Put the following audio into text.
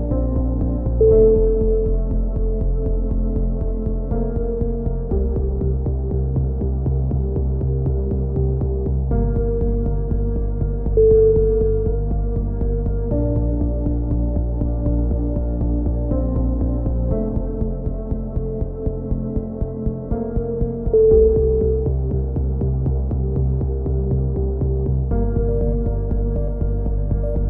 (no speech)